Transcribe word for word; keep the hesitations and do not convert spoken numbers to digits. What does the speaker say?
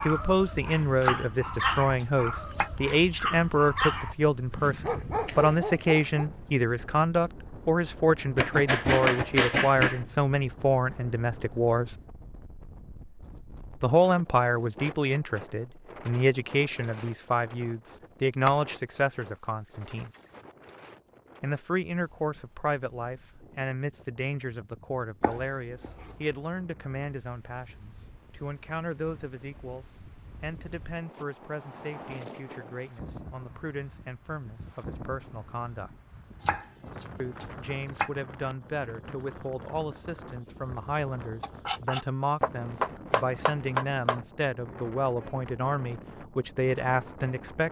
To oppose the inroad of this destroying host, the aged emperor took the field in person, but on this occasion, either his conduct or his fortune betrayed the glory which he had acquired in so many foreign and domestic wars. The whole empire was deeply interested in the education of these five youths, the acknowledged successors of Constantine. In the free intercourse of private life, and amidst the dangers of the court of Galerius, he had learned to command his own passions, to encounter those of his equals, and to depend for his present safety and future greatness on the prudence and firmness of his personal conduct. James would have done better to withhold all assistance from the Highlanders than to mock them by sending them instead of the well-appointed army which they had asked and expected.